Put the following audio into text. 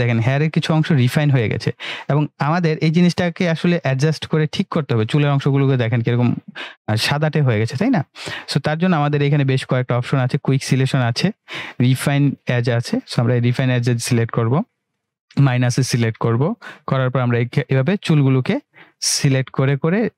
দেখেন হেয়ারের কিছু অংশ রিফাইন হয়ে গেছে এবং আমাদের এই জিনিসটাকে আসলে অ্যাডজাস্ট করে ঠিক করতে হবে। চুলের অংশগুলোকে দেখেন কিরকম সাদাটে হয়ে গেছে, তাই না? সো তার জন্য আমাদের এখানে বেশ কয়েকটা অপশন আছে, কুইক সিলেকশন আছে, রিফাইন এজ আছে। সো আমরা এই রিফাইন এজ সিলেক্ট করব, মাইনাসে সিলেক্ট করব, করার পর আমরা এভাবে চুলগুলোকে সিলেক্ট করে করে